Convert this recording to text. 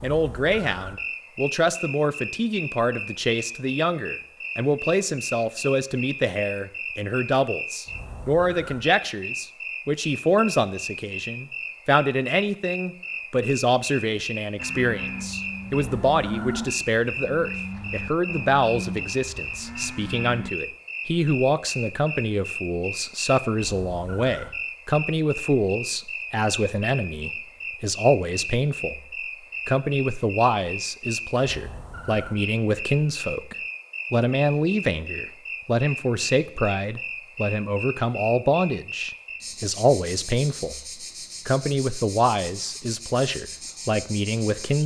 an old greyhound, will trust the more fatiguing part of the chase to the younger, and will place himself so as to meet the hare in her doubles. Nor are the conjectures, which he forms on this occasion, founded in anything but his observation and experience. It was the body which despaired of the earth. It heard the bowels of existence speaking unto it. He who walks in the company of fools suffers a long way. Company with fools, as with an enemy, is always painful. Company with the wise is pleasure, like meeting with kinsfolk. Let a man leave anger, let him forsake pride, let him overcome all bondage, is always painful. Company with the wise is pleasure, like meeting with kinsfolk.